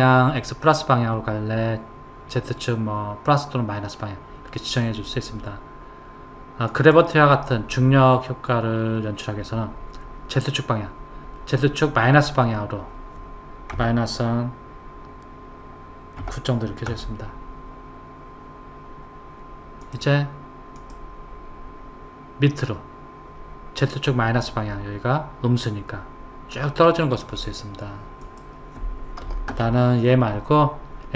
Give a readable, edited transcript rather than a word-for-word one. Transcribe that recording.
그냥 x 플러스 방향으로 갈래, z축 뭐 플러스 또는 마이너스 방향 이렇게 지정해 줄 수 있습니다. 그래버티와 같은 중력 효과를 연출하기 위해서는 z축 방향, z축 마이너스 방향으로 마이너스 9 정도 이렇게 되어 있습니다. 이제 밑으로 z축 마이너스 방향, 여기가 음수니까 쭉 떨어지는 것을 볼 수 있습니다. 나는 얘 말고